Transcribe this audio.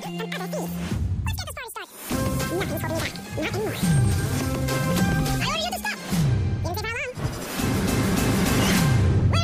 (no speech)